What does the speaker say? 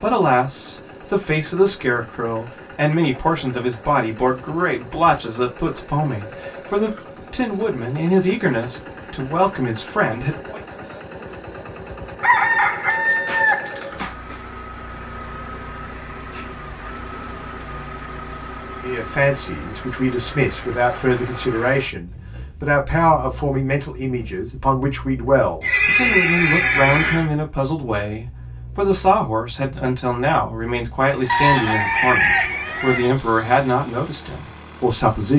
But alas, the face of the Scarecrow and many portions of his body bore great blotches of Puss pomade, for the Tin Woodman, in his eagerness to welcome his friend, had mere fancies which we dismiss without further consideration, but our power of forming mental images upon which we dwell. The Tin Woodman looked round him in a puzzled way, for the Sawhorse had until now remained quietly standing in the corner, where the Emperor had not noticed him. Or supposition.